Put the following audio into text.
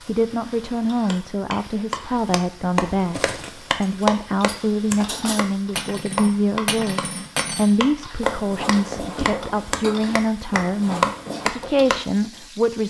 He did not return home till after his father had gone to bed, and went out early next morning before the New Year arose, and these precautions he kept up during an entire month. Education would